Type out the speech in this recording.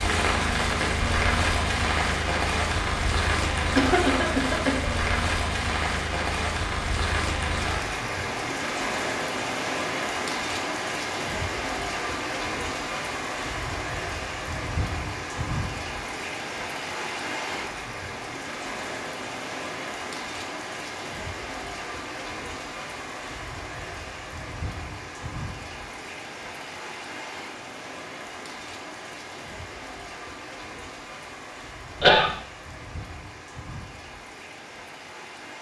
(no speech)